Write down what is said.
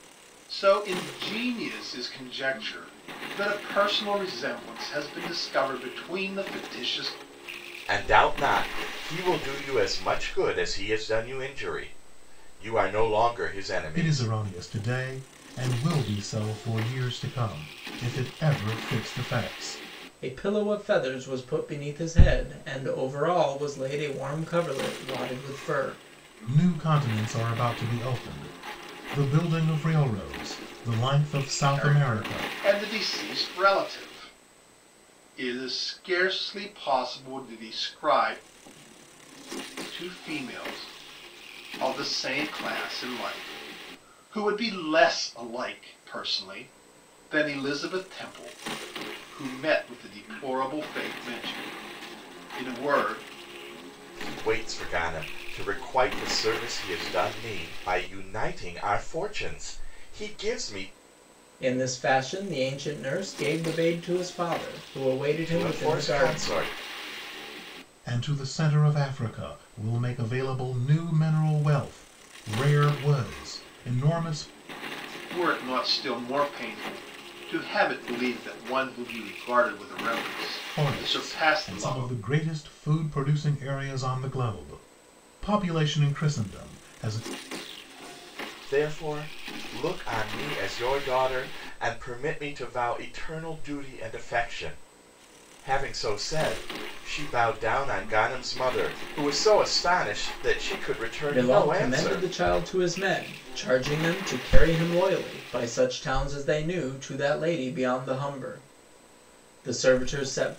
So ingenious is conjecture that a personal resemblance has been discovered between the fictitious... And doubt not, he will do you as much good as he has done you injury. You are no longer his enemy. It is erroneous today, and will be so for years to come, if it ever fits the facts. A pillow of feathers was put beneath his head, and over all was laid a warm coverlet wadded with fur. New continents are about to be opened. The building of railroads, the length of South America, and the deceased relative. It is scarcely possible to describe two females of the same class in life who would be less alike personally than Elizabeth Temple, who met with the deplorable fate mentioned. In a word, he waits for Ganem to requite the service he has done me by uniting our fortunes. He gives me... In this fashion, the ancient nurse gave the babe to his father, who awaited him within the garden. And to the center of Africa will make available new mineral wealth, rare woods, enormous... Were it not still more painful to have it believed that one whom you regarded with a reverence surpassed the some of the greatest food-producing areas on the globe. Population in Christendom has... Therefore, look on me as your daughter, and permit me to vow eternal duty and affection. Having so said, she bowed down on Ganem's mother, who was so astonished that she could return no answer. Commended the child to his men, charging them to carry him loyally, by such towns as they knew, to that lady beyond the Humber. The servitors set